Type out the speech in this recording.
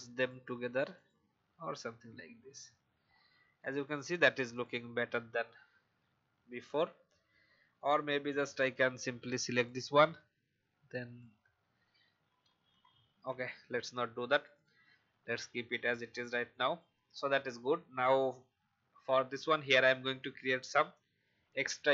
them together or something like this. As you can see, that is looking better than before. Or maybe just I can simply select this one, then okay, let's not do that, let's keep it as it is right now. So that is good. Now for this one here I am going to create some extra